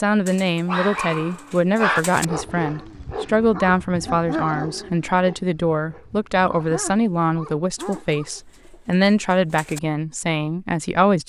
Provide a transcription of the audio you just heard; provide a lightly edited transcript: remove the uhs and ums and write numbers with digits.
sound of the name, little Teddy, who had never forgotten his friend, struggled down from his father's arms and trotted to the door, looked out over the sunny lawn with a wistful face, and then trotted back again, saying, as he always